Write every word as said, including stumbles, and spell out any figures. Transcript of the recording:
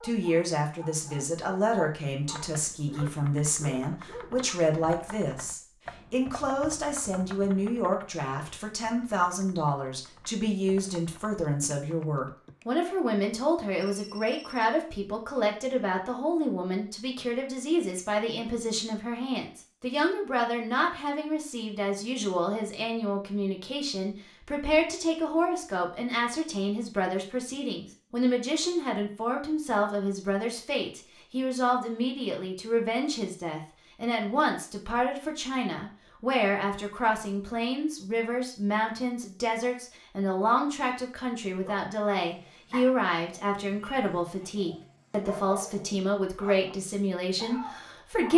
Two years after this visit, a letter came to Tuskegee from this man, which read like this. Enclosed, I send you a New York draft for ten thousand dollars to be used in furtherance of your work. One of her women told her it was a great crowd of people collected about the holy woman to be cured of diseases by the imposition of her hands. The younger brother, not having received as usual his annual communication, prepared to take a horoscope and ascertain his brother's proceedings. When the magician had informed himself of his brother's fate, he resolved immediately to revenge his death, and at once departed for China, where, after crossing plains, rivers, mountains, deserts, and a long tract of country without delay, he arrived after incredible fatigue. Said the false Fatima with great dissimulation, "Forgive